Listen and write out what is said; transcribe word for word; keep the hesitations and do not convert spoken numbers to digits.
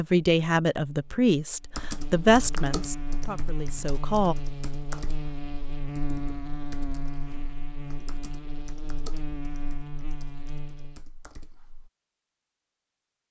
everyday habit of the priest, the vestments, properly so called,